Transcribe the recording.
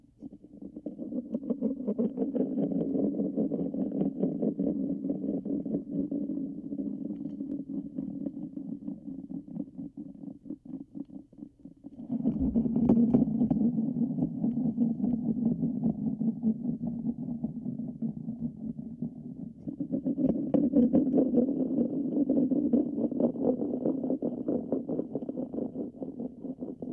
(no speech)